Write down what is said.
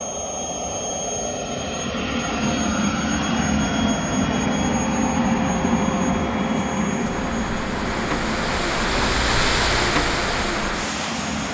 (no speech)